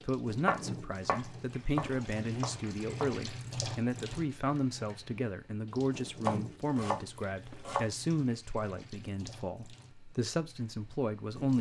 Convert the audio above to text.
so it was not surprising that the painter abandoned his studio early, and that the three found themselves together in the gorgeous room formerly described as soon as twilight began to fall. The substance employed was only